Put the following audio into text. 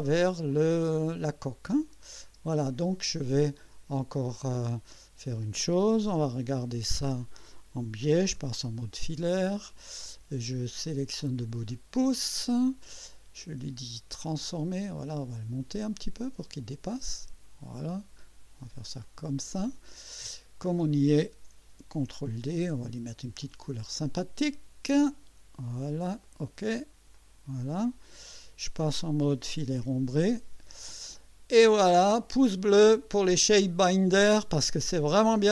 vers la coque. Hein. Voilà, donc je vais encore faire une chose. On va regarder ça en biais. Je passe en mode filaire. Je sélectionne le body pouce. Je lui dis transformer. Voilà, on va le monter un petit peu pour qu'il dépasse. Voilà, on va faire ça comme ça. Comme on y est, CTRL D, on va lui mettre une petite couleur sympathique. Voilà, ok. Voilà. Je passe en mode filaire ombré. Et voilà, pouce bleu pour les Shape Binder parce que c'est vraiment bien.